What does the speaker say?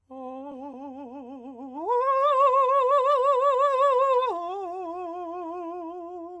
(no speech)